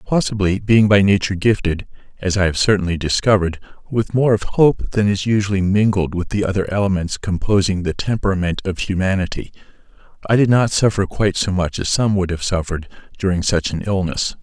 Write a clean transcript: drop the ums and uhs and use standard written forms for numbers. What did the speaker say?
possibly being by nature gifted, as I have certainly discovered, with more of hope than is usually mingled with the other elements composing the temperament of humanity. I did not suffer quite so much as some would have suffered during such an illness.